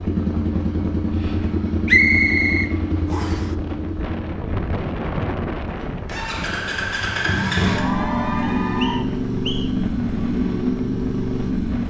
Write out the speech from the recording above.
(no speech)